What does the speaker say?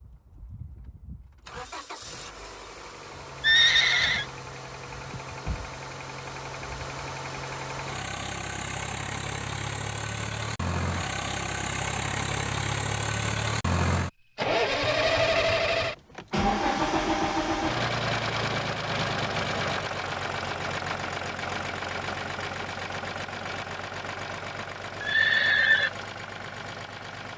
(no speech)